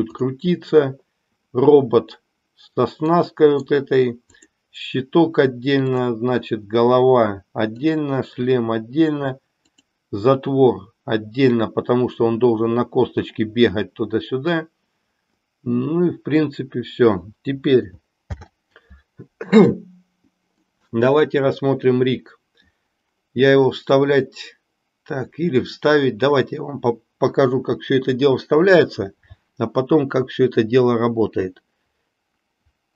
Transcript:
крутиться. Робот с оснасткой вот этой. Щиток отдельно, значит, голова отдельно, шлем отдельно. Затвор отдельно, потому что он должен на косточке бегать туда-сюда. Ну и в принципе все. Теперь давайте рассмотрим риг. Я его вставлять так или вставить. Давайте я вам покажу, как все это дело вставляется, а потом как все это дело работает.